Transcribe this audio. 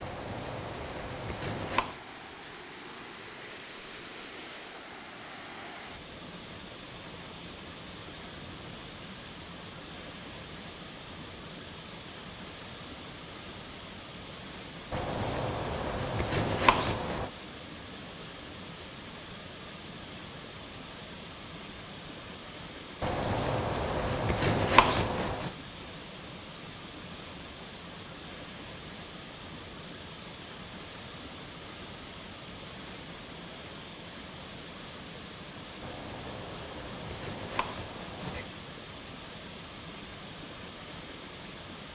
(no speech)